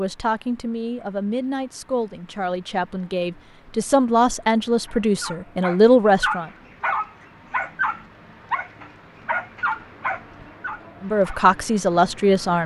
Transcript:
was talking to me of a midnight scolding Charlie Chaplin gave to some Los Angeles producer in a little restaurant. Member of Coxey's illustrious army.